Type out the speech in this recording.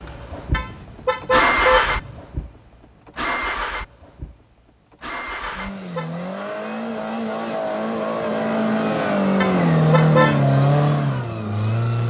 (no speech)